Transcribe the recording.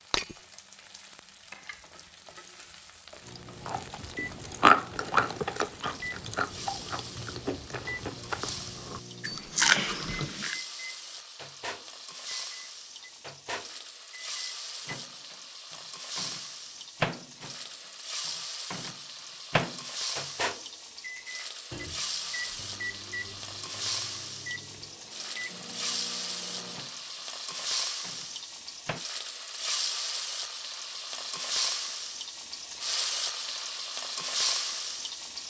(no speech)